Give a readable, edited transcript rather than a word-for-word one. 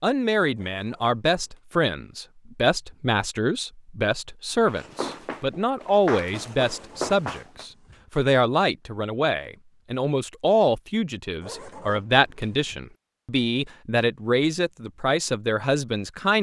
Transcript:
Unmarried men are best friends, best masters, best servants, but not always best subjects, for they are light to run away, and almost all fugitives are of that condition. B. That it raiseth the price of their husband's kindness